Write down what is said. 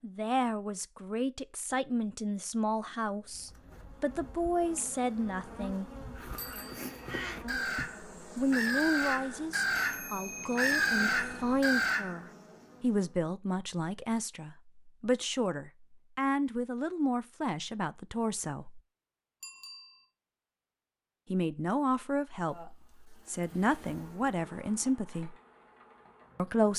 There was great excitement in the small house, but the boys said nothing. When the moon rises, I'll go and find her. He was built much like Estra, but shorter, and with a little more flesh about the torso. He made no offer of help, said nothing whatever in sympathy. More close.